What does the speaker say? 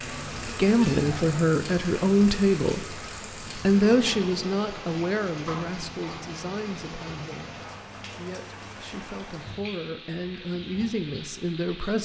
gambling for her at her own table. And though she was not aware of the rascal's designs upon her, yet she felt a horror and uneasiness in their presence.